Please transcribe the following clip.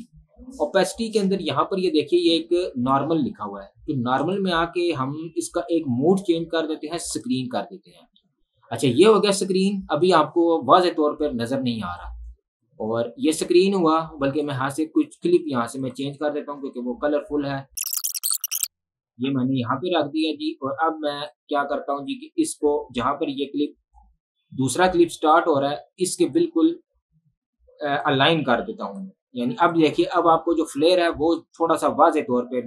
Opacity के अंदर यहाँ पर ये देखिए ये एक नॉर्मल लिखा हुआ है, तो नॉर्मल में आके हम इसका एक मूड चेंज कर देते हैं, स्क्रीन कर देते हैं। अच्छा ये हो गया स्क्रीन, अभी आपको वाज़ेह तौर पर नज़र नहीं आ रहा और ये स्क्रीन हुआ, बल्कि मैं यहाँ से कुछ क्लिप यहाँ से मैं चेंज कर देता हूँ क्योंकि वो कलरफुल है। ये मैंने यहाँ पे रख दिया जी, और अब मैं क्या करता हूँ जी कि इसको जहाँ पर ये क्लिप दूसरा क्लिप स्टार्ट हो रहा है इसके बिल्कुल अलाइन कर देता हूँ। यानी अब देखिए अब आपको जो फ्लेयर है वो थोड़ा सा वाज़ेह तौर पे